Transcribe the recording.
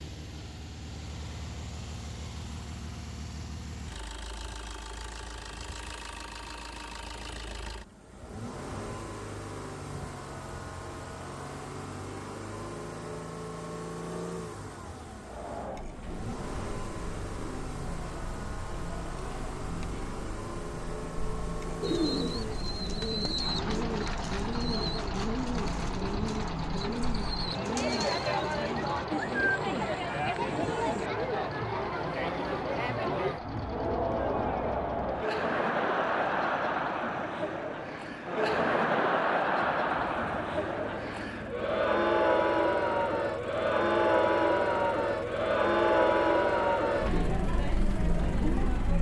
(no speech)